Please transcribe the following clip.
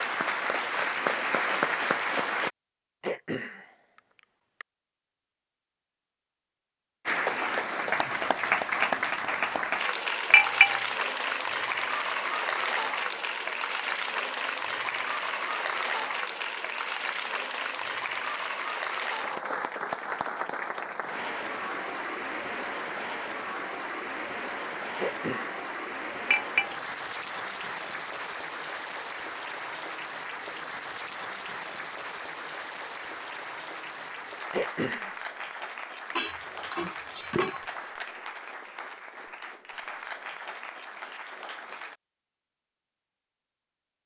(no speech)